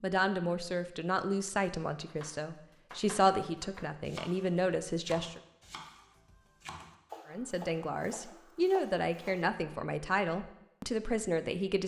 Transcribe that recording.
Madame de Morcerf did not lose sight of Monte Cristo. She saw that he took nothing, and even noticed his gesture. "Said Danglars, you know that I care nothing for my title." To the prisoner that he could